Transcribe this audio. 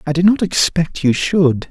I did not expect you should.